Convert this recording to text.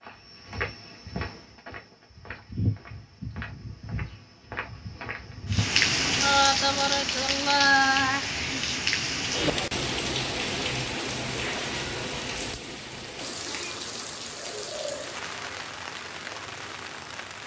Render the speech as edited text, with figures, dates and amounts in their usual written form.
Tabarakallah.